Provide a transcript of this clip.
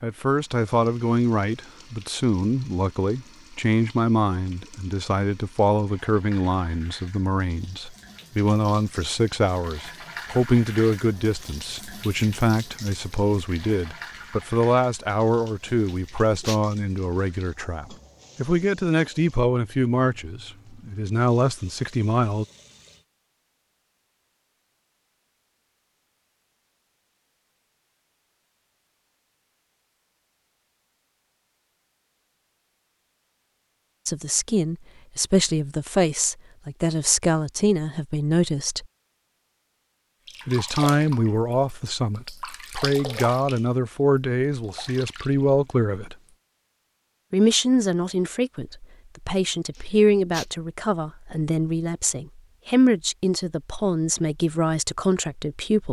At first I thought of going right, but soon, luckily, changed my mind and decided to follow the curving lines of the moraines. We went on for 6 hours, hoping to do a good distance, which in fact I suppose we did. But for the last hour or two we pressed on into a regular trap. If we get to the next depot in a few marches, it is now less than 60 miles. Of the skin, especially of the face, like that of Scarlatina, have been noticed. It is time we were off the summit. Pray God another 4 days will see us pretty well clear of it. Remissions are not infrequent, the patient appearing about to recover and then relapsing. Hemorrhage into the pons may give rise to contracted pupils.